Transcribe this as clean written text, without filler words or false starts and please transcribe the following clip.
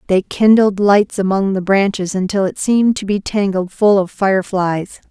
They kindled lights among the branches until it seemed to be tangled full of fireflies.